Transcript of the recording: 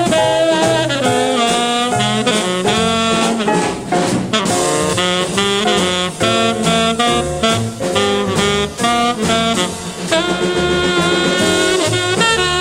(no speech)